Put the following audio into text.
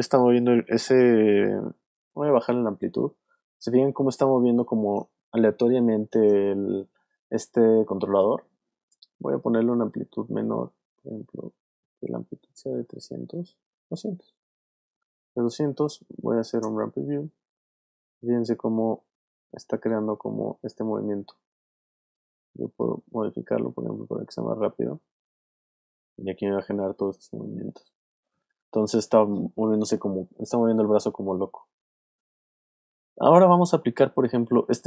está moviendo voy a bajar la amplitud. ¿Se fijan cómo está moviendo como aleatoriamente este controlador? Voy a ponerle una amplitud menor, por ejemplo, que la amplitud sea de 300, 200. De 200 voy a hacer un ramp preview. Fíjense cómo está creando como este movimiento. Yo puedo modificarlo, por ejemplo, para que sea más rápido. Y aquí me va a generar todos estos movimientos. Entonces está moviendo el brazo como loco. Ahora vamos a aplicar, por ejemplo, este